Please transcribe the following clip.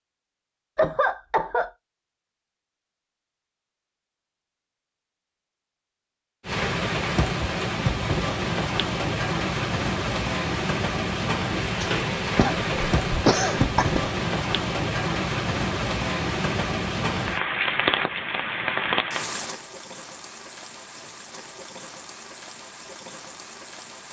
(no speech)